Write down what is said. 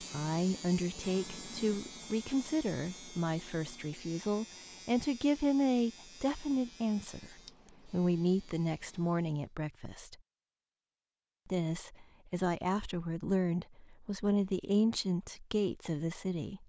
I undertake to reconsider my first refusal and to give him a definite answer when we meet the next morning at breakfast. This, as I afterward learned, was one of the ancient gates of the city.